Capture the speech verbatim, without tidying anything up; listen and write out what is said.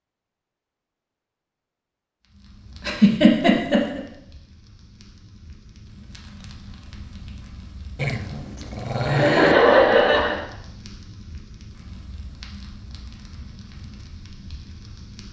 (no speech)